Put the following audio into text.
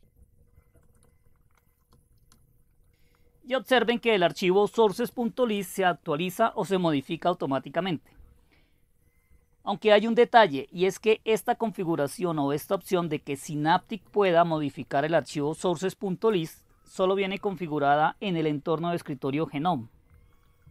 Y observen que el archivo sources.list se actualiza o se modifica automáticamente. Aunque hay un detalle, y es que esta configuración o esta opción de que Synaptic pueda modificar el archivo sources.list solo viene configurada en el entorno de escritorio GNOME.